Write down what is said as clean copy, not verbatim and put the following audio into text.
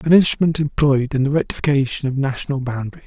an instrument employed in the rectification of national boundaries.